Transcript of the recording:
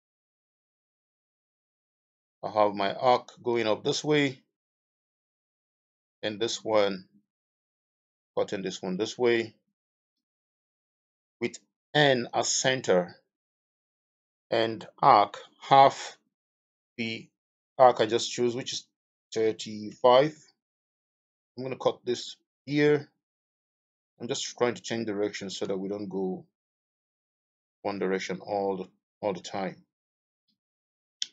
I have my arc going up this way, and this one, cutting this one this way, with N as center, and arc half the arc I just chose, which is 35. I'm going to cut this here. I'm just trying to change direction so that we don't go one direction all the time.